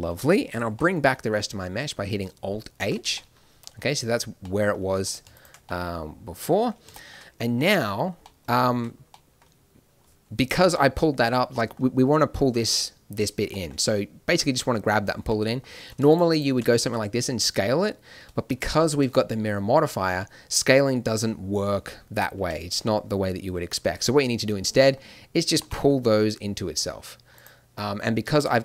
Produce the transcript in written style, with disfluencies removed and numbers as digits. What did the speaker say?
Lovely. And I'll bring back the rest of my mesh by hitting Alt-H. Okay, so that's where it was before. And now, because I pulled that up, like we want to pull this bit in. So basically just want to grab that and pull it in. Normally you would go something like this and scale it, but because we've got the mirror modifier, scaling doesn't work that way. It's not the way that you would expect. So what you need to do instead is just pull those into itself. And because I've